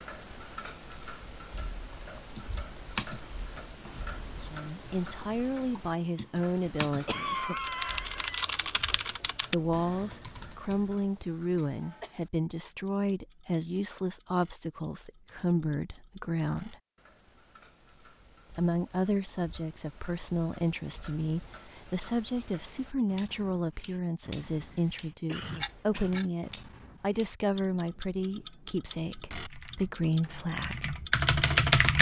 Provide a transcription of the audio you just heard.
Entirely by his own abilities. The walls, crumbling to ruin, had been destroyed as useless obstacles that cumbered the ground. Among other subjects of personal interest to me, the subject of supernatural appearances is introduced. Opening it, I discover my pretty keepsake, the green flag.